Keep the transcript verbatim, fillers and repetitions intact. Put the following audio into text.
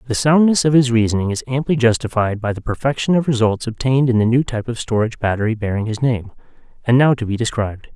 The soundness of his reasoning is amply justified by the perfection of results obtained in the new type of storage battery bearing his name, and now to be described.